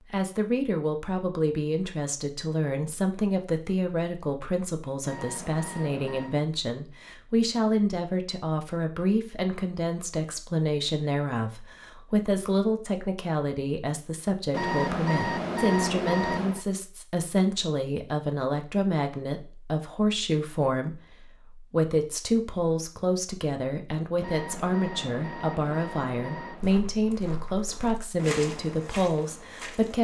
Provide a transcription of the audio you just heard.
As the reader will probably be interested to learn something of the theoretical principles of this fascinating invention, we shall endeavor to offer a brief and condensed explanation thereof, with as little technicality as the subject will permit. This instrument consists essentially of an electromagnet of horseshoe form, with its 2 poles close together and with its armature, a bar of iron, maintained in close proximity to the poles, but kept